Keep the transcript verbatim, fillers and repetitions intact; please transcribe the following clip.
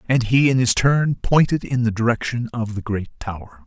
And he in his turn pointed in the direction of the great tower.